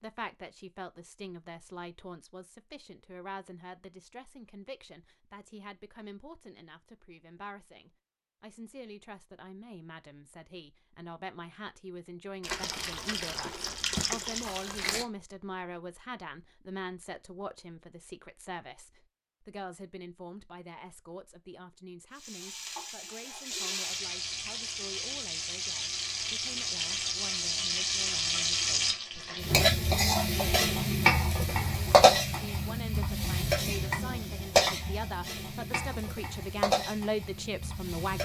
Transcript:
The fact that she felt the sting of their sly taunts was sufficient to arouse in her the distressing conviction that he had become important enough to prove embarrassing. "I sincerely trust that I may, madam," said he, and I'll bet my hat he was enjoying it better than either of us. Of them all, his warmest admirer was Haddan, the man set to watch him for the Secret Service. The girls had been informed by their escorts of the afternoon's happenings, but Grace and Tom were obliged to tell the story all over again. He came at last, wonder and a little alarm in his face. One end of the plank made a sign for him to take the other, but the stubborn creature began to unload the chips from the wagon.